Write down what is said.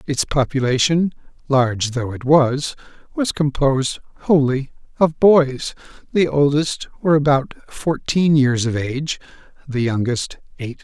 Its population, large though it was composed wholly of boys. The oldest were about 14 years of age, the youngest 8